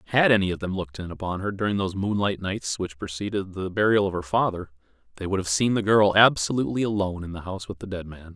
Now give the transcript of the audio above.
Had any of them looked in upon her during those moonlight nights which preceded the burial of her father, they would have seen the girl absolutely alone in the house with the dead man.